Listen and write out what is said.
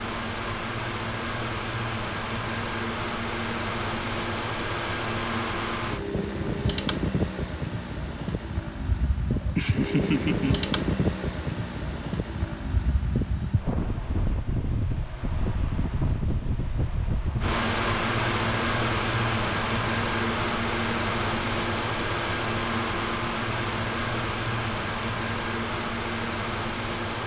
(no speech)